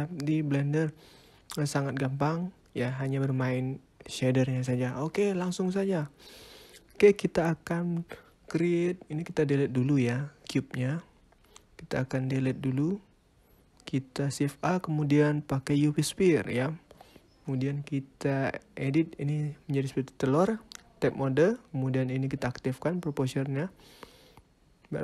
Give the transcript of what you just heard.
di Blender sangat gampang ya, hanya bermain shadernya saja. Oke, langsung saja. Oke, kita akan create, ini kita delete dulu ya cube-nya. Kita akan delete dulu. Kita shift A, kemudian pakai UV sphere ya. Kemudian kita edit ini menjadi seperti telur, tab mode, kemudian ini kita aktifkan proportionnya.